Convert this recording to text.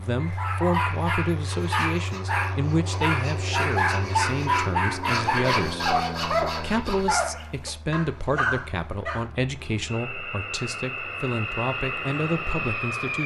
them form cooperative associations in which they have shares on the same terms as the others. Capitalists expend a part of their capital on educational, artistic, philanthropic, and other public institutions.